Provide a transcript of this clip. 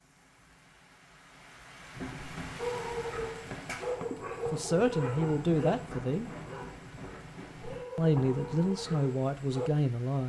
For certain he will do that for thee. Plainly that little Snow White was again alive.